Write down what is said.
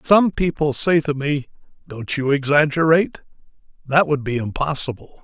Some people say to me, "Don't you exaggerate?" That would be impossible.